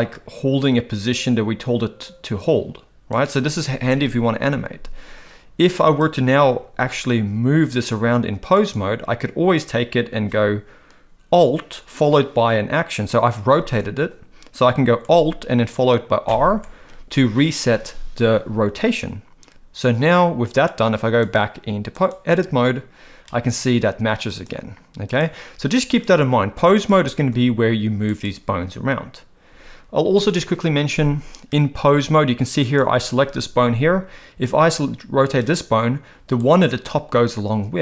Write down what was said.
like holding a position that we told it to hold, right? So this is handy if you want to animate. If I were to now actually move this around in pose mode, I could always take it and go Alt followed by an action. So I've rotated it. So I can go Alt and then followed by R to reset the rotation. So now with that done, if I go back into edit mode, I can see that matches again, okay? So just keep that in mind. Pose mode is going to be where you move these bones around. I'll also just quickly mention in pose mode, you can see here, I select this bone here. If I rotate this bone, the one at the top goes along with.